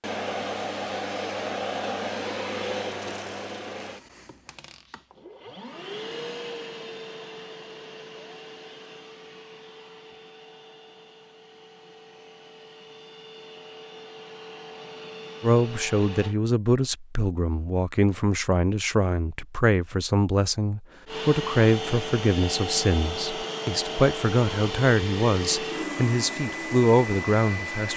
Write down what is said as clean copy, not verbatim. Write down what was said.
Robe showed that he was a Buddhist pilgrim walking from shrine to shrine to pray for some blessing or to crave for forgiveness of sins. He quite forgot how tired he was, and his feet flew over the ground faster